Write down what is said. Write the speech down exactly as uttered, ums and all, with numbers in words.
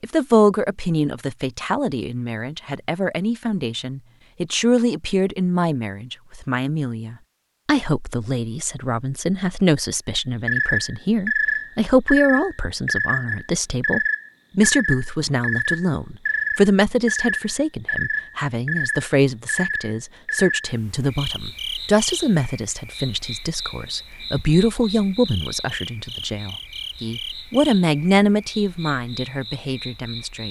If the vulgar opinion of the fatality in marriage had ever any foundation, it surely appeared in my marriage with my Amelia." "I hope the lady," said Robinson, "hath no suspicion of any person here. I hope we are all persons of honour at this table." Mister Booth was now left alone, for the Methodist had forsaken him, having, as the phrase of the sect is, searched him to the bottom. Just as the Methodist had finished his discourse, a beautiful young woman was ushered into the jail. He, "What a magnanimity of mind did her behaviour demonstrate!